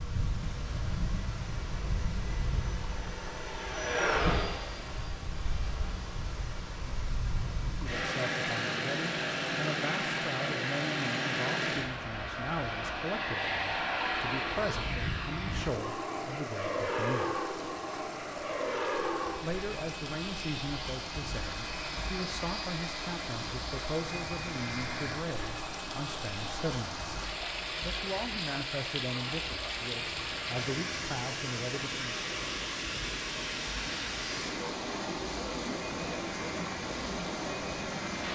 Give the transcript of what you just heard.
Let's set the timer ready, and a vast crowd of men and women of all speeds and nationalities collected there to be present at the coming show of the great buccaneer. Later, as the rainy season approached its end, he was sought by his captains with proposals of marine privileges on Spanish settlements. But to all he manifested an indifference which, as the weeks passed and the weather became